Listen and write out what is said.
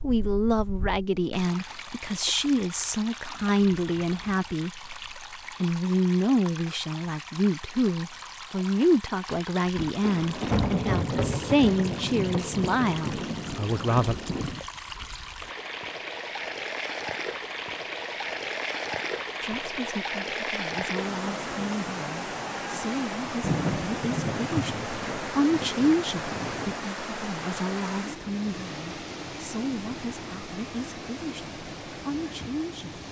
We love Raggedy Ann because she is so kindly and happy. And we know we shall like you too, for you talk like Raggedy Ann and have the same cheery smile. I would rather... Just as he was always came by, so his mind is patient, unchangeable. Was our lives coming by, so what has happened is patient, unchangeable.